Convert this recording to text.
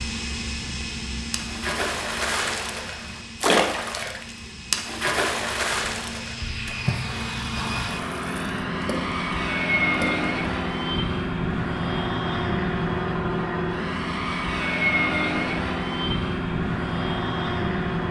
(no speech)